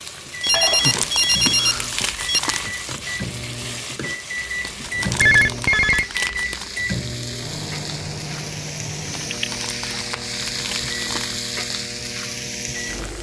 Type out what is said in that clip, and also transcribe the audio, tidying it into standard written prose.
(no speech)